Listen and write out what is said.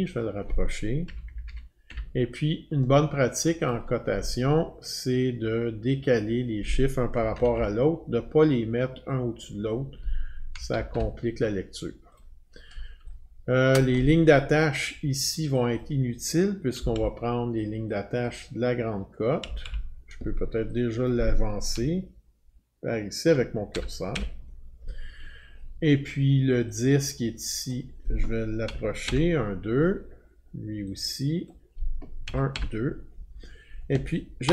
Je vais le rapprocher. Et puis, une bonne pratique en cotation, c'est de décaler les chiffres un par rapport à l'autre, de ne pas les mettre un au-dessus de l'autre. Ça complique la lecture. Les lignes d'attache ici vont être inutiles puisqu'on va prendre les lignes d'attache de la grande cote. Je peux peut-être déjà l'avancer par ici avec mon curseur. Et puis le 10 qui est ici, je vais l'approcher, 1, 2, lui aussi, 1, 2. Et puis,